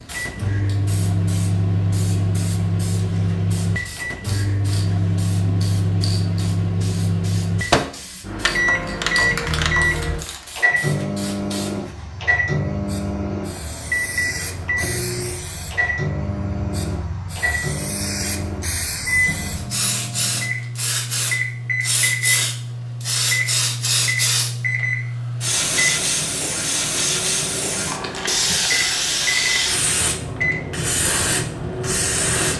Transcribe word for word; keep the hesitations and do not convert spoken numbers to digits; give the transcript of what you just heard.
(no speech)